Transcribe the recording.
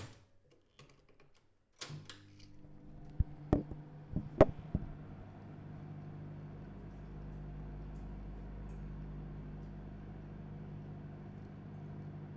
(no speech)